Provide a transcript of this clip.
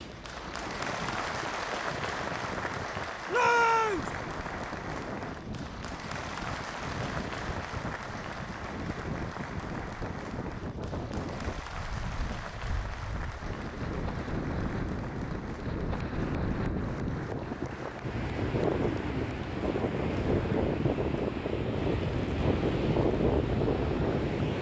No!